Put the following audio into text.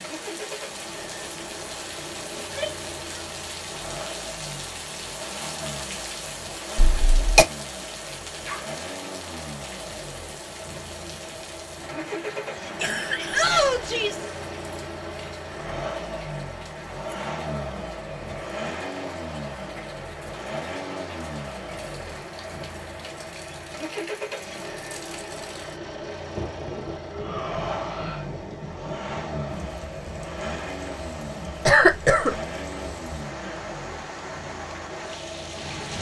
Oh, jeez!